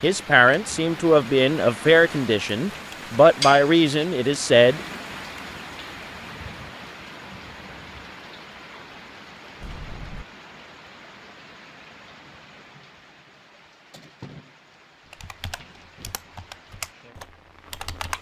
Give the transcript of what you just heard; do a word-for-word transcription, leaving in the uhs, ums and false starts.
His parents seem to have been of fair condition, but by reason, it is said,